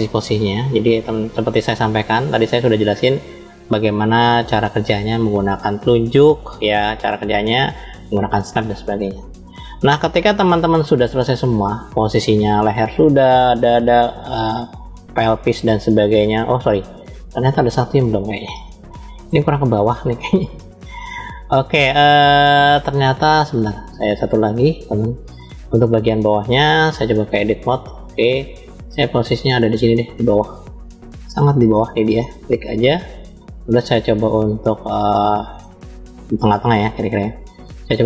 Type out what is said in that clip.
posisinya. Jadi seperti saya sampaikan tadi, saya sudah jelasin bagaimana cara kerjanya menggunakan telunjuk ya, cara kerjanya menggunakan snap dan sebagainya. Nah, ketika teman-teman sudah selesai semua, posisinya leher sudah, dada, pelvis dan sebagainya. Oh sorry, ternyata ada satu yang belum kayaknya. Ini kurang ke bawah nih kayaknya. Oke, ternyata sebentar, saya satu lagi teman. Untuk bagian bawahnya saya coba ke edit mode. Oke, saya posisinya ada di sini deh, di bawah, sangat di bawah nih dia. Klik aja. Udah saya coba untuk tengah-tengah ya, kira-kira ya.